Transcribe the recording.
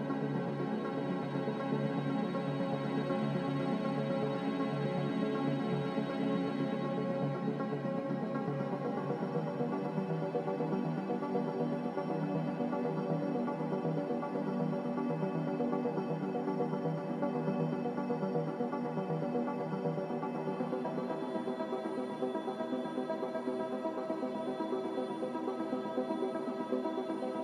(no speech)